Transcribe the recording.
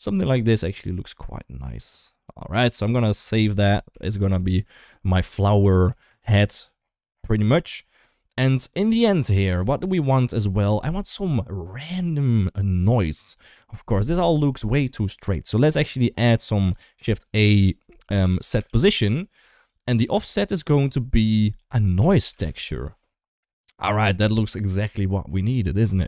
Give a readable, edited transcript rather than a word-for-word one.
Something like this actually looks quite nice. All right, so I'm gonna save that. It's gonna be my flower head pretty much. And in the end here, what do we want as well? I want some random noise. Of course, this all looks way too straight. So let's actually add some Shift-A set position. And the offset is going to be a noise texture. All right, that looks exactly what we needed, isn't